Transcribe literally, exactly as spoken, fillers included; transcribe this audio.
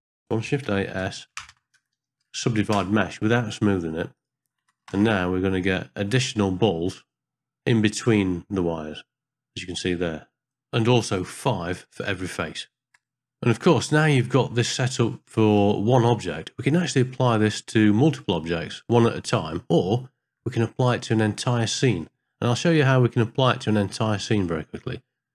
on Shift A S, subdivide mesh without smoothing it. And now we're going to get additional balls in between the wires, as you can see there, and also five for every face. And of course, now you've got this set up for one object, we can actually apply this to multiple objects, one at a time, or we can apply it to an entire scene. And I'll show you how we can apply it to an entire scene very quickly.